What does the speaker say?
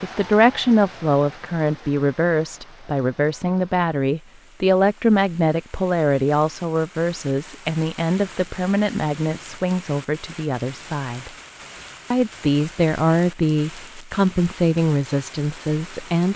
If the direction of flow of current be reversed, by reversing the battery, the electromagnetic polarity also reverses and the end of the permanent magnet swings over to the other side. Besides these, there are the compensating resistances and